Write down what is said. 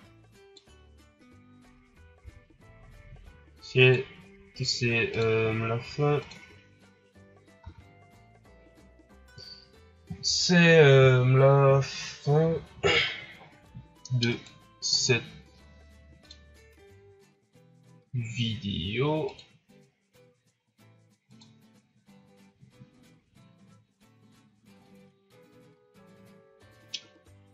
C'est la fin. C'est la fin de cette vidéo.